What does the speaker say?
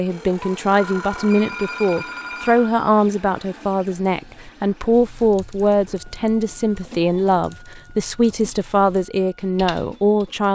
had been contriving but a minute before, throw her arms about her father's neck, and pour forth words of tender sympathy and love, the sweetest a father's ear can know, or child